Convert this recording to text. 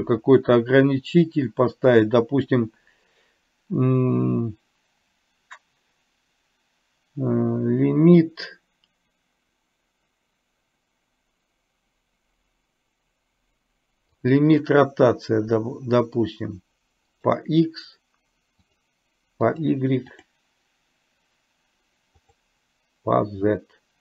какой-то ограничитель поставить, допустим, лимит ротация, допустим, по X, по Y, по Z.